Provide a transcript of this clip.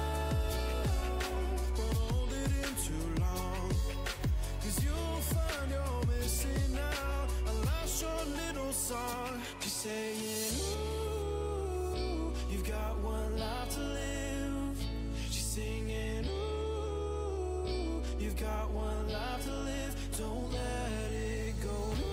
but hold it in too long, 'cause you'll find you're missing out. I lost your little song. Just saying, ooh, you've got one life to live. She's singing, ooh, you've got one life to live. Don't let it go.